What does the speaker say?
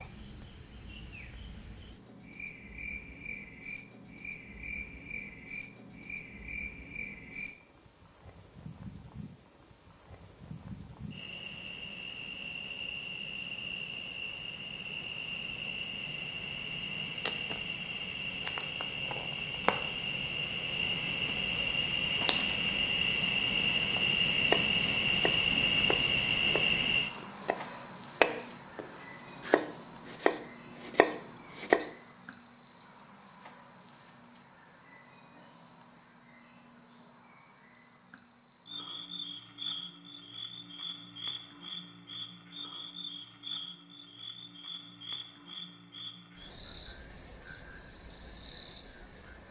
(no speech)